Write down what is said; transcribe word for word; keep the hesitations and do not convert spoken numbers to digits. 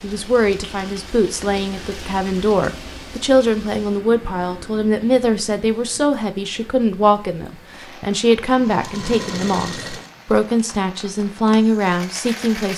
He was worried to find his boots laying at the cabin door. The children playing on the woodpile told him that Mither said they were so heavy she couldn't walk in them, and she had come back and taken them off. Broken snatches and flying around, seeking places